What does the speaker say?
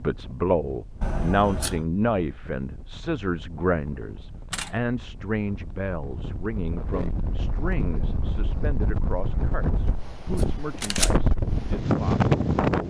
trumpets blow, announcing knife and scissors grinders, and strange bells ringing from strings suspended across carts, whose merchandise is lost.